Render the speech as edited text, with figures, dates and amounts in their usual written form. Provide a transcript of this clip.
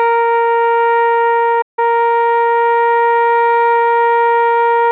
(no speech)